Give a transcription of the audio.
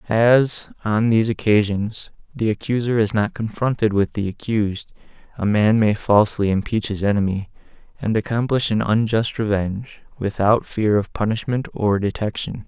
As, on these occasions, the accuser is not confronted with the accused, a man may falsely impeach his enemy, and accomplish an unjust revenge, without fear of punishment or detection.